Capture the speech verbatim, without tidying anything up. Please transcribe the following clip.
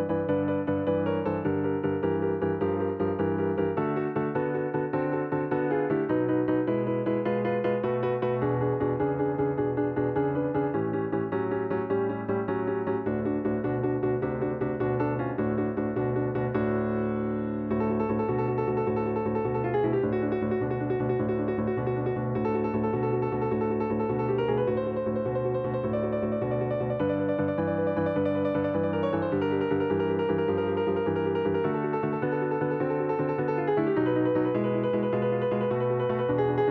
(no speech)